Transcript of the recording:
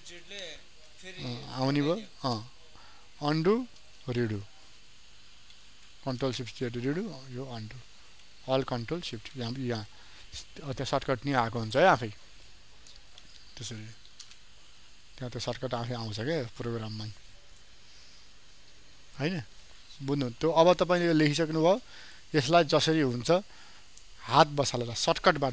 आउने भयो undo redo control shift Z redo यो undo अल control shift यहाँ त्यहाँ सर्टकट नि आएको हुन्छ है आफै त्यसरी त्यहाँ त सर्टकट आफै आउँछ के प्रोग्राममा हैन बुझ्नु त्यो अब तपाईले यो लेखिसक्नु भयो यसलाई जसरी हुन्छ हात बसालेर सर्टकटबाट